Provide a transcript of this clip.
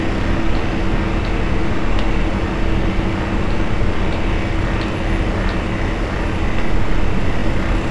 (no speech)